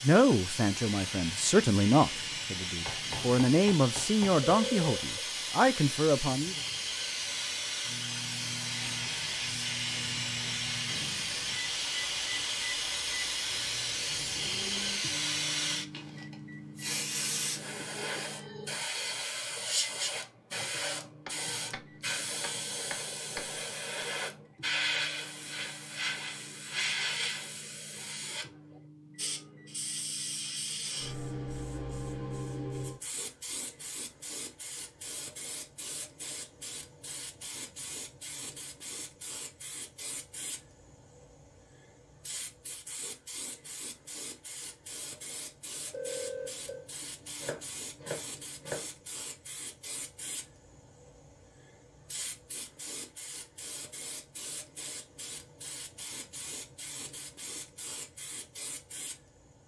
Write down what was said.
No, Sancho, my friend, certainly not, said the Duke, for in the name of Señor Don Quixote, I confer upon you...